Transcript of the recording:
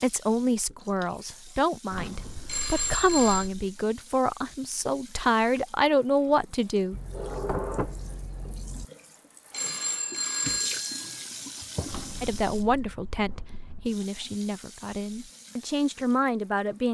It's only squirrels. Don't mind. But come along and be good, for I'm so tired I don't know what to do. Out of that wonderful tent, even if she never got in. And changed her mind about it being